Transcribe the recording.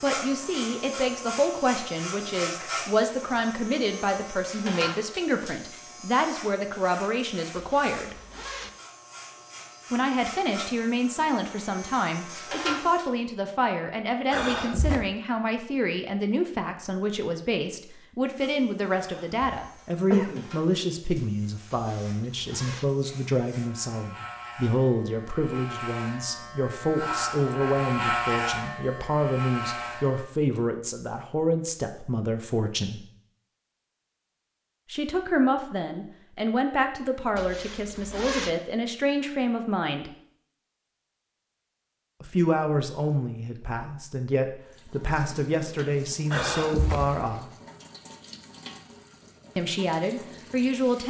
But you see, it begs the whole question, which is, was the crime committed by the person who made this fingerprint? That is where the corroboration is required. When I had finished, he remained silent for some time, looking thoughtfully into the fire and evidently considering how my theory and the new facts on which it was based would fit in with the rest of the data. Every malicious pygmy is a file in which is enclosed the Dragon of Solomon. Behold, your privileged ones, your folks overwhelmed with fortune, your parvenus, your favorites of that horrid stepmother Fortune. She took her muff then, and went back to the parlor to kiss Miss Elizabeth in a strange frame of mind. A few hours only had passed, and yet the past of yesterday seemed so far off. She added, her usual